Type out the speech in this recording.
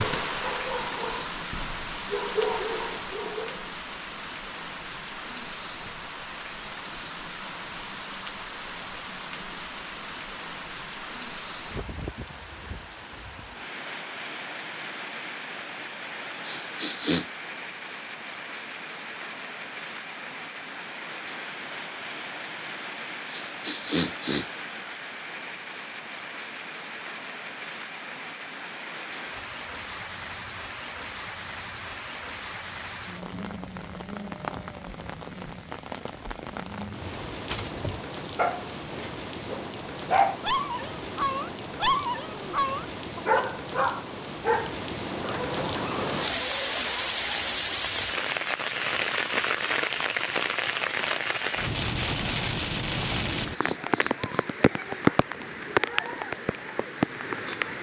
(no speech)